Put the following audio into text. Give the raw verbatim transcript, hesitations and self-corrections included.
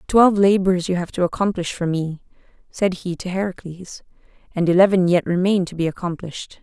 Twelve labours you have to accomplish for me, said he to Heracles, and eleven yet remain to be accomplished.